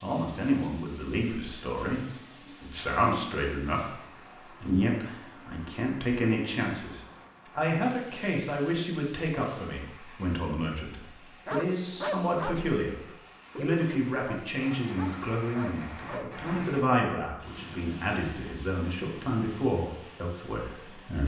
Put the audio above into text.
Almost anyone would believe this story. It sounds straight enough, and yet I can't take any chances. "I have a case I wish you would take up for me," went on the merchant. "It is somewhat peculiar. He made a few rapid changes in his clothing and took up a tiny bit of eyebrow which had been added to his own a short time before elsewhere.